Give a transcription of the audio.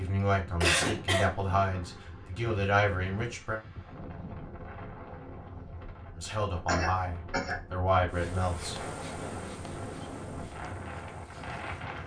Evening light on the sleek and dappled hides, the gilded ivory and rich brown was held up on high, their wide red mouths.